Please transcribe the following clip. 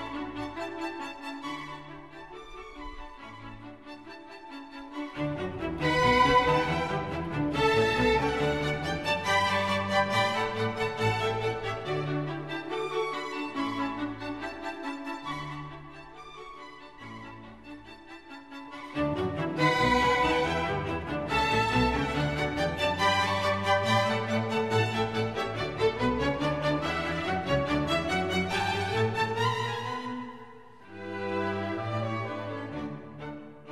(no speech)